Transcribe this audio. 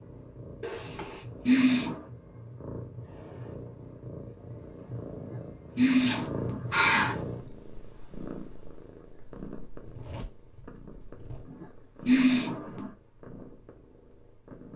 (no speech)